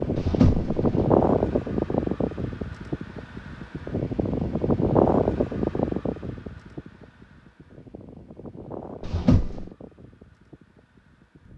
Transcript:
(no speech)